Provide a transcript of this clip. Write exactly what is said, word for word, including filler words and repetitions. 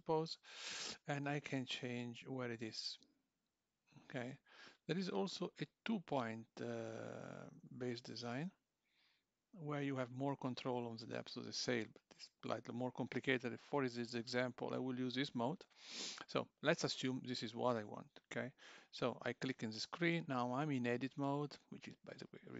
suppose, and I can change where it is. Okay, there is also a two-point uh, base design where you have more control on the depth of the sail, but it's slightly more complicated. For this example, I will use this mode. So let's assume this is what I want. Okay, so I click in the screen. Now I'm in edit mode, which is, by the way,